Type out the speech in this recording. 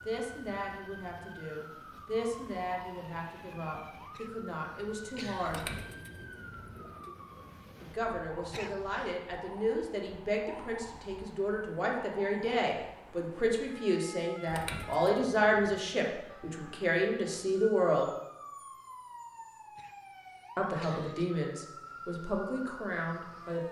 This and that he would have to do. This and that he would have to give up. He could not. It was too hard. The governor was so delighted at the news that he begged the prince to take his daughter to wife that very day. But the prince refused, saying that all he desired was a ship which would carry him to see the world. Without the help of the demons, was publicly crowned by the